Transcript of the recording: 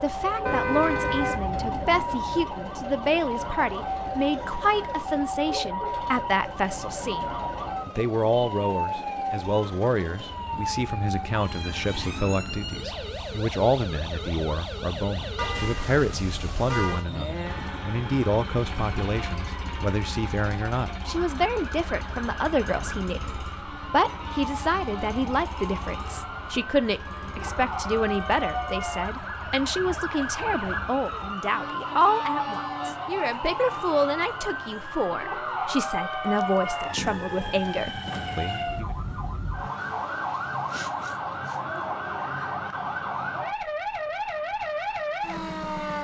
The fact that Lawrence Eastman took Bessie Houghton to the Baileys' party made quite a sensation at that festal scene. They were all rowers, as well as warriors, we see from his account of the ships of Philoctetes, in which all the men at the oar are bowmen. For the pirates used to plunder one another, and indeed all coast populations, whether seafaring or not. She was very different from the other girls he knew, but he decided that he liked the difference. She couldn't expect to do any better, they said, and she was looking terribly old and dowdy all at once. "You're a bigger fool than I took you for," she said in a voice that trembled with anger.